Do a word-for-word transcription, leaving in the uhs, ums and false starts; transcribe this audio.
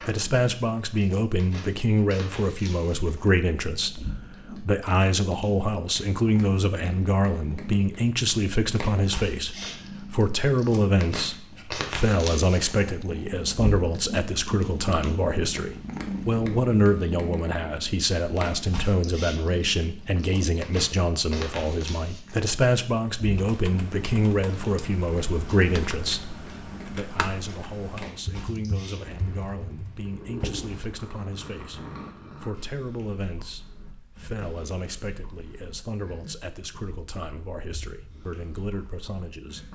The dispatch box being opened, the king read for a few moments with great interest, the eyes of the whole house, including those of Anne Garland, being anxiously fixed upon his face, for terrible events fell as unexpectedly as thunderbolts at this critical time of our history. "Well, what a nerve the young woman has," he said at last in tones of admiration, and gazing at Miss Johnson with all his might. The dispatch box being opened, the king read for a few moments with great interest, the eyes of the whole house, including those of Anne Garland, being anxiously fixed upon his face, for terrible events fell as unexpectedly as thunderbolts at this critical time of our history. And glittered personages